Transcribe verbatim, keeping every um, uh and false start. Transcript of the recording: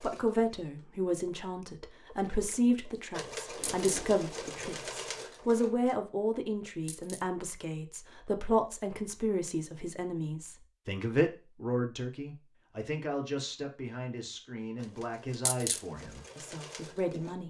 But Corvetto, who was enchanted, and perceived the traps, and discovered the tricks, was aware of all the intrigues and the ambuscades, the plots and conspiracies of his enemies. "Think of it?" roared Turkey. "I think I'll just step behind his screen and black his eyes for him." Yourself with ready money.